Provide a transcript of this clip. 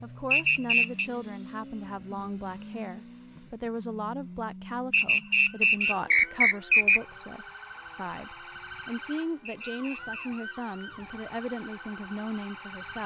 Of course, none of the children happened to have long black hair, but there was a lot of black calico that had been got to cover school books with. Cried. And seeing that Jane was sucking her thumb and could evidently think of no name for herself,